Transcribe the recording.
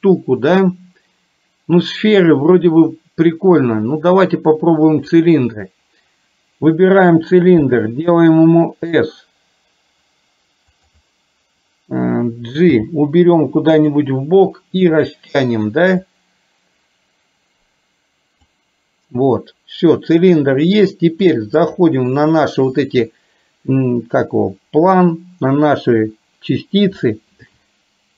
штуку, да? Ну, сферы вроде бы прикольно. Ну, давайте попробуем цилиндры. Выбираем цилиндр, делаем ему S. G. Уберем куда-нибудь в бок и растянем, да? Вот. Все, цилиндр есть. Теперь заходим на наши вот эти, как его, план, на наши частицы.